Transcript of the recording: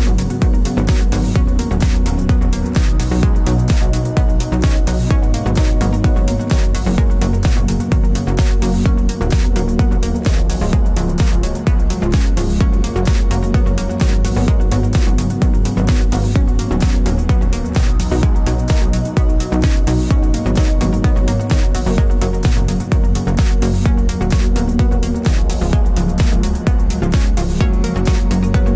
(no speech)